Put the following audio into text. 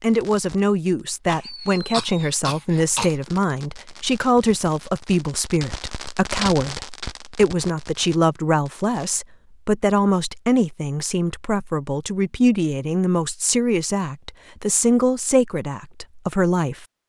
and it was of no use that, when catching herself in this state of mind, she called herself a feeble spirit, a coward. It was not that she loved Ralph less, but that almost anything seemed preferable to repudiating the most serious act, the single sacred act of her life.